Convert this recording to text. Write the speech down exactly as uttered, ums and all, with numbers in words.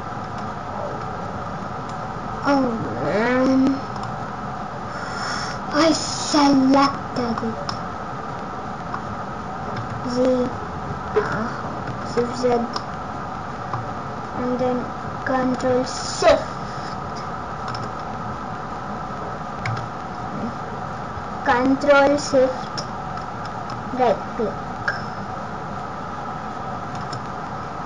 Oh man, I selected it. Z, uh, Shift Z, and then Control Shift, Control Shift, right click.